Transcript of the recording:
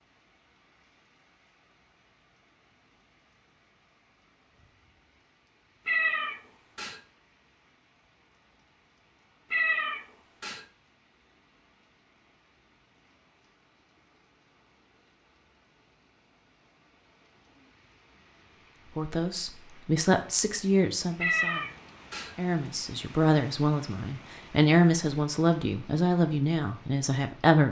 Porthos, we slept 6 years side by side. Aramis is your brother as well as mine, and Aramis has once loved you, as I love you now, and as I have ever